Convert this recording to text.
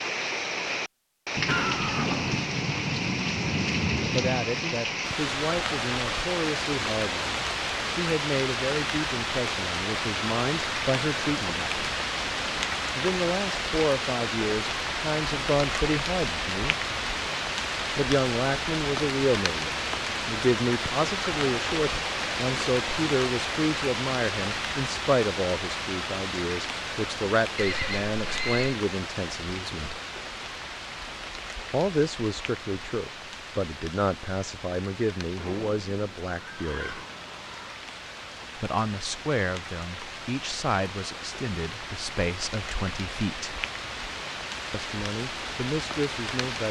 but added that his wife was a notoriously hard one. She had made a very deep impression on Richard's mind by her treatment of him. Within the last 4 or 5 years, times have gone pretty hard with me. But young Lackman was a real millionaire. He did me positively assured him, and so Peter was free to admire him in spite of all his freak ideas, which the rat-faced man explained with intense amusement. All this was strictly true, but it did not pacify McGivney, who was in a black fury. But on the square of them, each side was extended the space of 20 feet. Testimony, the mistress is no better